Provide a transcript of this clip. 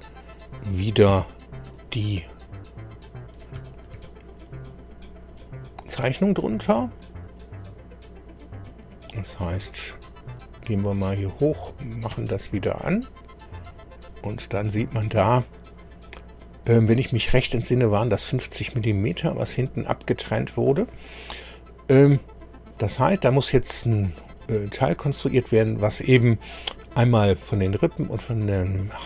wieder die Zeichnung drunter. Das heißt, gehen wir mal hier hoch, machen das wieder an. Und dann sieht man da, wenn ich mich recht entsinne, waren das 50 mm, was hinten abgetrennt wurde. Das heißt, da muss jetzt ein Teil konstruiert werden, was eben einmal von den Rippen und von dem